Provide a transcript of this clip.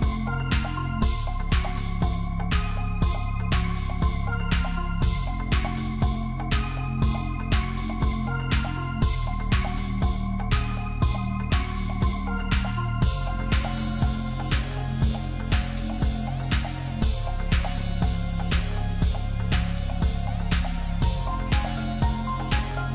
(no speech)